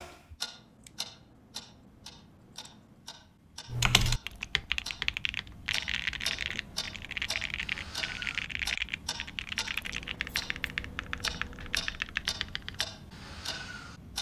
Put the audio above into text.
(no speech)